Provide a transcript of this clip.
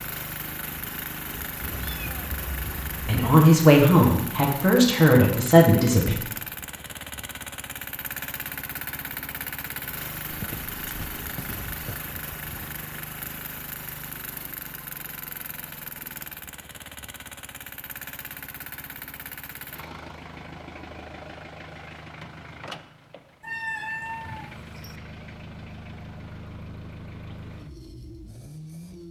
and on his way home had first heard of the sudden disappearance.